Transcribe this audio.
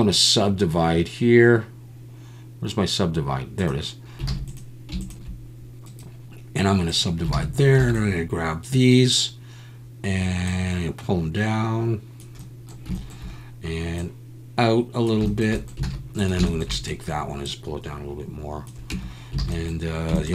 I'm going to subdivide here. Where's my subdivide? There it is. And I'm going to subdivide there, and I'm going to grab these and pull them down and out a little bit, and then I'm going to just take that one and just pull it down a little bit more. And